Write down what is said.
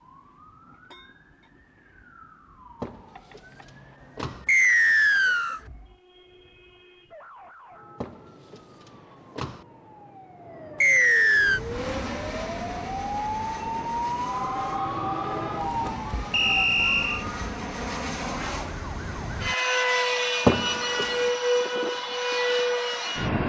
(no speech)